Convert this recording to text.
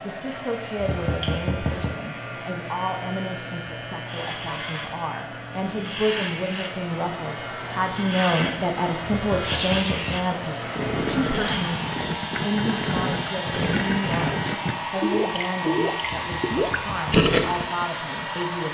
The Cisco Kid was a vain person, as all eminent and successful assassins are, and his bosom would have been ruffled had he known that at a simple exchange of glances the two persons in whose minds he had been looming large suddenly abandoned what was for the time all thought of him. They drew